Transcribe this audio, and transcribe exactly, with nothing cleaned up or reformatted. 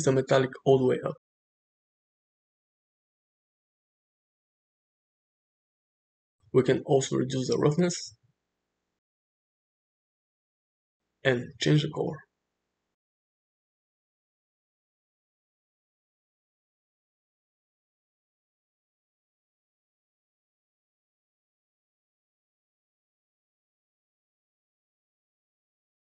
the metallic all the way up. We can also reduce the roughness and change the color.